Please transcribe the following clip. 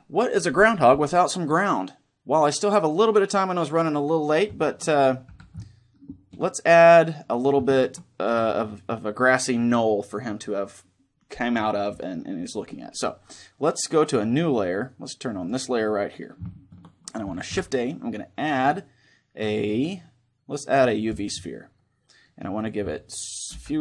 What is a groundhog without some ground? Well, I still have a little bit of time. I know I was running a little late, but let's add a little bit of a grassy knoll for him to have came out of and he's looking at. So let's go to a new layer. Let's turn on this layer right here. And I want to Shift A. I'm going to add let's add a UV sphere. And I want to give it